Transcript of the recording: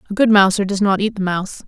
A good mouser does not eat the mouse.